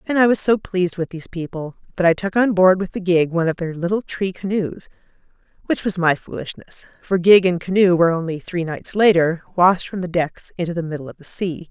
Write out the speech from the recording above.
and I was so pleased with these people that I took on board with the gig one of their little tree canoes, which was my foolishness, for gig and canoe were only 3 nights later washed from the decks into the middle of the sea.